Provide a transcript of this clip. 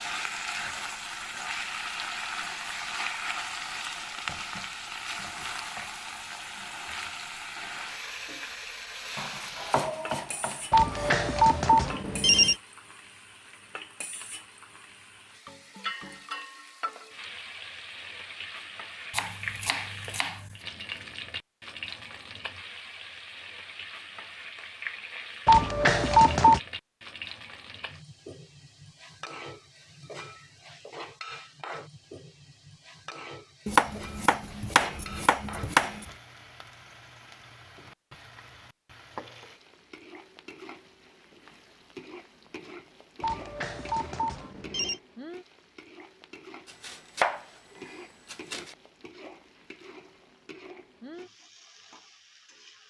(no speech)